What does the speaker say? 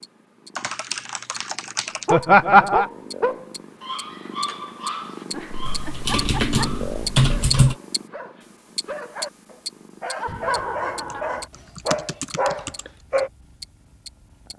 (no speech)